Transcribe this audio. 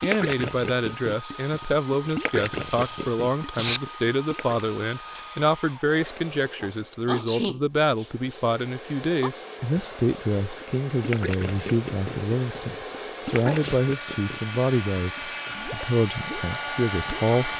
Animated by that address, Anna Pavlovna's guest talked for a long time of the state of the fatherland, and offered various conjectures as to the result of the battle to be fought in a few days. In this state dress, King Kazembe received Alfred Williamson, surrounded by his chiefs and bodyguards. Intelligent Prince, he was a tall,